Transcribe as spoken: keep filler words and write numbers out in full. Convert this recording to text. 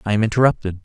I am interrupted.